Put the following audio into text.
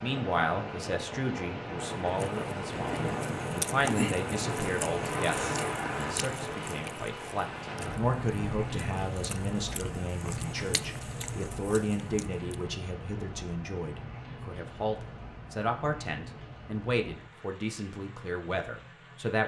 Meanwhile, the Sastrugi grew smaller and smaller, and finally they disappeared altogether. The surface became quite flat. Nor could he hope to have as a minister of the Anglican Church the authority and dignity which he had hitherto enjoyed. We could have halted, set up our tent, and waited for decently clear weather, so that